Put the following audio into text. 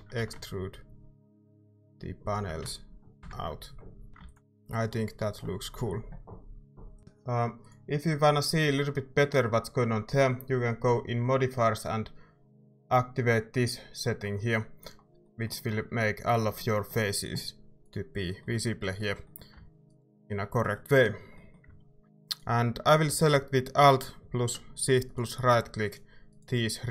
extrude the panels out. I think that looks cool. If you wanna see a little bit better what's going on there, you can go in modifiers and activate this setting here, which will make all of your faces to be visible here in a correct way. And I will select with Alt plus Shift plus right click these